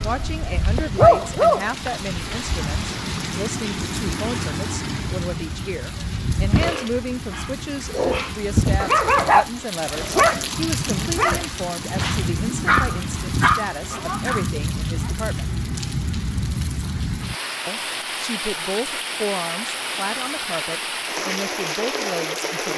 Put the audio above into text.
Watching 100 lights and half that many instruments, listening to 2 phone circuits, one with each ear, and hands moving from switches, rheostats, buttons, and levers, he was completely informed as to the instant-by-instant status of everything in his department. She put both forearms flat on the carpet and lifted both legs until